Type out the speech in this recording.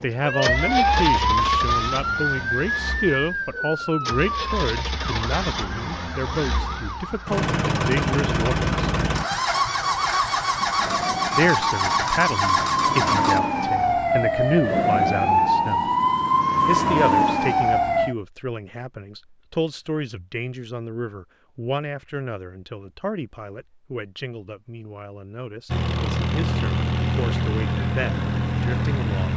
They have on many occasions shown not only great skill, but also great courage in navigating their boats through difficult and dangerous waters. There sings the paddle wheel, if you doubt the tale, and the canoe flies out in the snow. This the others, taking up the cue of thrilling happenings, told stories of dangers on the river, one after another, until the tardy pilot, who had jingled up meanwhile unnoticed, was in his turn forced away from them, drifting along